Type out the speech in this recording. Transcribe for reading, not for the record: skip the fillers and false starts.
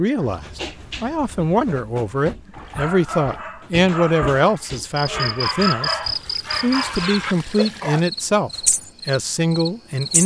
realized. I often wonder over it. Every thought, and whatever else is fashioned within us, seems to be complete in itself, as single and